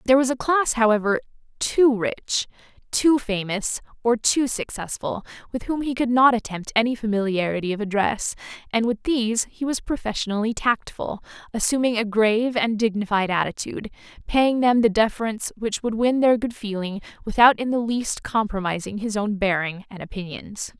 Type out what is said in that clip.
There was a class, however, too rich, too famous, or too successful, with whom he could not attempt any familiarity of address, and with these he was professionally tactful, assuming a grave and dignified attitude, paying them the deference which would win their good feeling without in the least compromising his own bearing and opinions.